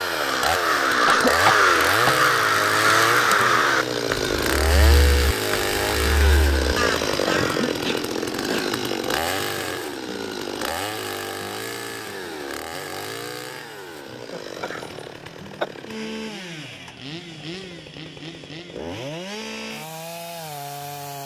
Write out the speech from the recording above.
(no speech)